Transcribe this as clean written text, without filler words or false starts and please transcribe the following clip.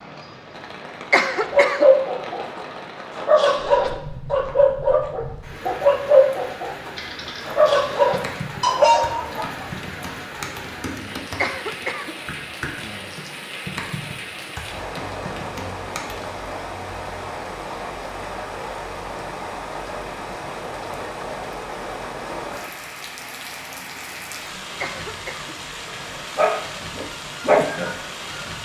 (no speech)